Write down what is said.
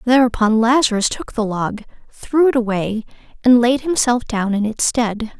Thereupon Lazarus took the log, threw it away, and laid himself down in its stead.